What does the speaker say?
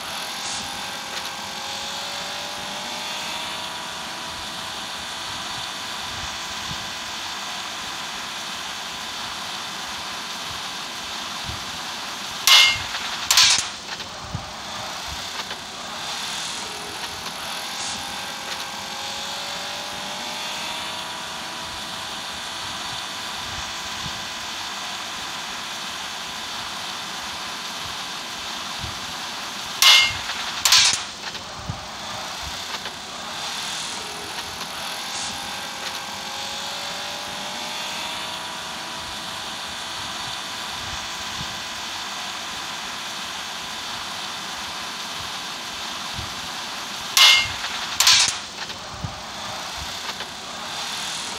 (no speech)